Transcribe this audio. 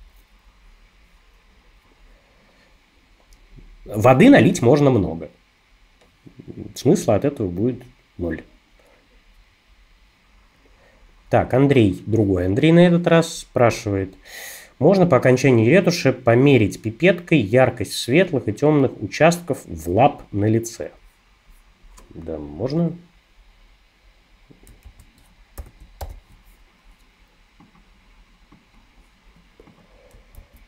Воды налить можно много. Смысла от этого будет 0. Так, Андрей, другой Андрей на этот раз спрашивает. Можно по окончании ретуши померить пипеткой яркость светлых и темных участков в лап на лице? Да, можно.